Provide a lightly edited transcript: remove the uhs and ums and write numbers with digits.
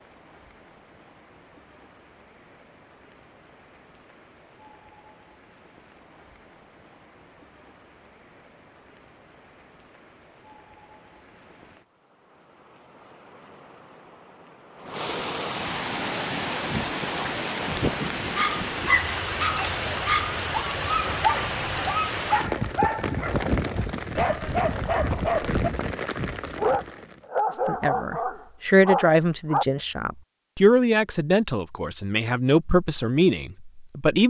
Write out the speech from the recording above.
Than ever, sure to drive him to the gin shop. Purely accidental, of course, and may have no purpose or meaning, but even